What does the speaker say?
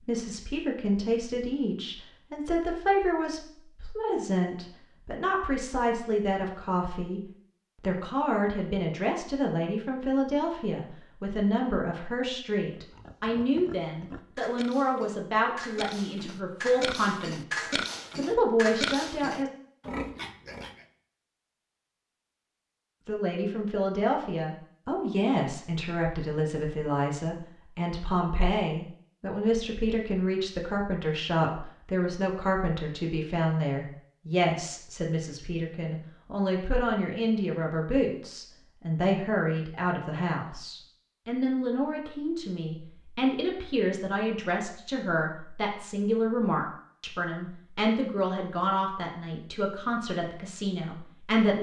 Mrs. Peterkin tasted each and said the flavor was pleasant, but not precisely that of coffee. Their card had been addressed to the lady from Philadelphia, with a number of her street. I knew then that Lenora was about to let me into her full confidence. The little boy jumped out as the lady from Philadelphia. "Oh, yes," interrupted Elizabeth Eliza, "and Pompeii." But when Mr. Peterkin reached the carpenter's shop, there was no carpenter to be found there. "Yes," said Mrs. Peterkin, "only put on your India rubber boots." And they hurried out of the house. And then Lenora came to me, and it appears that I addressed to her that singular remark, Ashburnham and the girl had gone off that night to a concert at the casino, and that